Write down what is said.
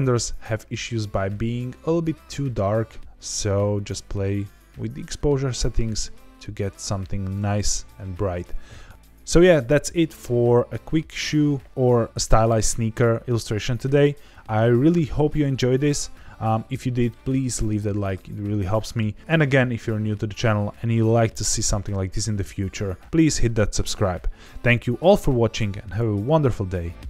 Renders have issues by being a little bit too dark, so just play with the exposure settings to get something nice and bright. So yeah, that's it for a quick shoe or a stylized sneaker illustration today. I really hope you enjoyed this. If you did, please leave that like, it really helps me. And again, if you're new to the channel and you like to see something like this in the future, please hit that subscribe. Thank you all for watching and have a wonderful day.